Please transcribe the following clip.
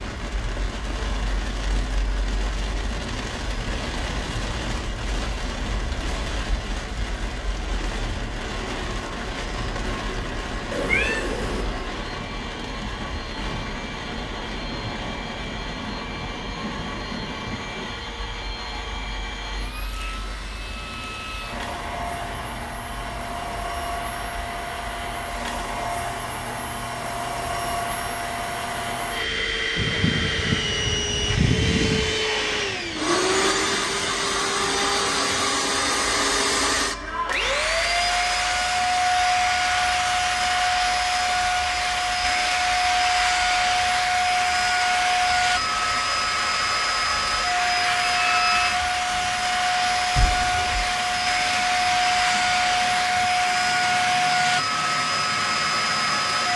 (no speech)